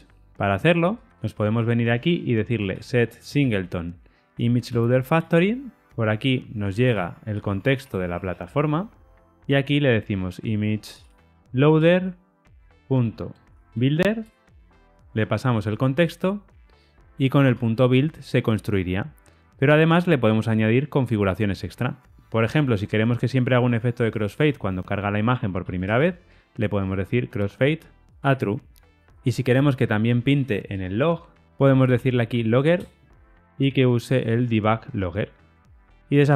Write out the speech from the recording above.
Para hacerlo, nos podemos venir aquí y decirle set singleton image loader factory. Por aquí nos llega el contexto de la plataforma y aquí le decimos image loader.builder, le pasamos el contexto y con el .build se construiría. Pero además le podemos añadir configuraciones extra. Por ejemplo, si queremos que siempre haga un efecto de crossfade cuando carga la imagen por primera vez, le podemos decir crossfade a true. Y si queremos que también pinte en el log, podemos decirle aquí logger y que use el debug logger. Y de esa